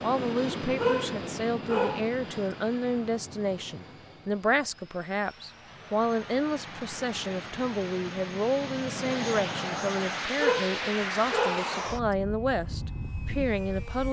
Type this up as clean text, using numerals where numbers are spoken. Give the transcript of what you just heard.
All the loose papers had sailed through the air to an unknown destination. Nebraska, perhaps, while an endless procession of tumbleweed had rolled in the same direction from an apparently inexhaustible supply in the west. Peering in a puddle